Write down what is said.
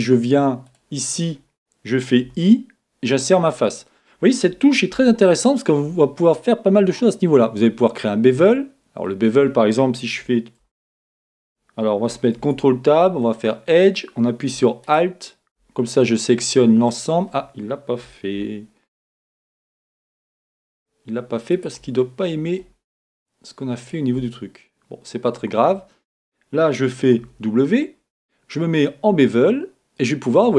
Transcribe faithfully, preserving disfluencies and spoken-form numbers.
Je viens ici, je fais I, j'insère ma face. Vous voyez, cette touche est très intéressante parce qu'on va pouvoir faire pas mal de choses à ce niveau-là. Vous allez pouvoir créer un bevel. Alors le bevel, par exemple, si je fais... Alors on va se mettre contrôle tab, on va faire Edge, on appuie sur Alt. Comme ça, je sélectionne l'ensemble. Ah, il l'a pas fait. Il l'a pas fait parce qu'il ne doit pas aimer ce qu'on a fait au niveau du truc. Bon, c'est pas très grave. Là, je fais W. Je me mets en bevel et je vais pouvoir...